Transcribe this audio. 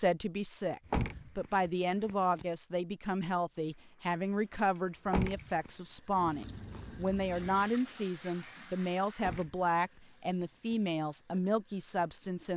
said to be sick, but by the end of August they become healthy, having recovered from the effects of spawning. When they are not in season, the males have a black and the females a milky substance in